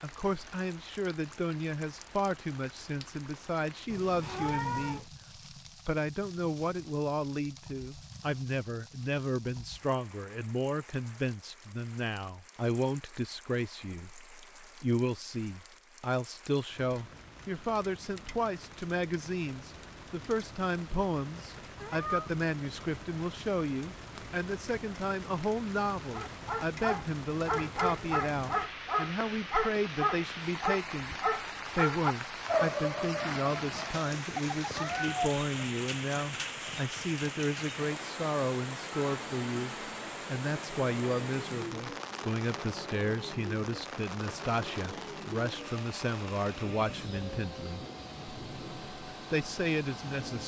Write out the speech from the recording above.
Of course, I am sure that Doña has far too much sense, and besides, she loves you and me. But I don't know what it will all lead to. I've never been stronger and more convinced than now. I won't disgrace you. You will see. I'll still show. Your father sent twice to magazines. The first time poems. I've got the manuscript and will show you. And the second time a whole novel. I begged him to let me copy it out. And how we prayed that they should be taken. They weren't. I've been thinking all this time that we were simply boring you, and now I see that there is a great sorrow in store for you, and that's why you are miserable. Going up the stairs, he noticed that Nastasya rushed from the samovar to watch him intently. They say it is necessary